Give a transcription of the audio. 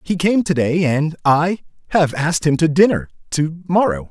He came today and I have asked him to dinner tomorrow.